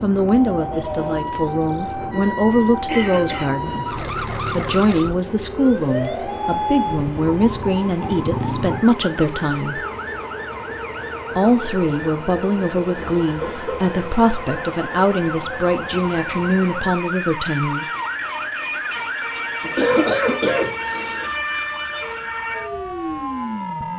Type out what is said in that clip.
From the window of this delightful room, one overlooked the rose garden. Adjoining was the schoolroom, a big room where Miss Green and Edith spent much of their time. All three were bubbling over with glee at the prospect of an outing this bright June afternoon upon the River Thames.